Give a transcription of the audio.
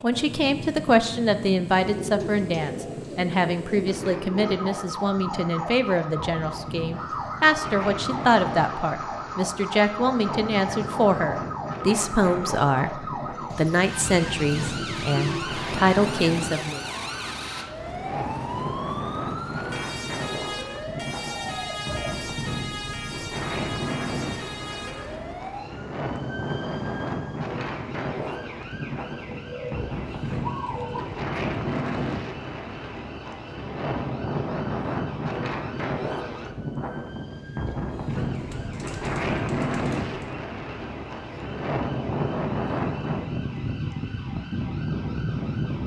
When she came to the question of the invited supper and dance, and having previously committed Mrs. Wilmington in favor of the general scheme, asked her what she thought of that part, Mr. Jack Wilmington answered for her. These poems are The Night Centuries and Tidal Kings of Music.